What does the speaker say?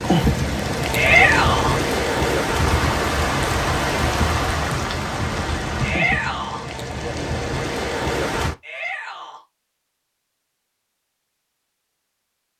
(no speech)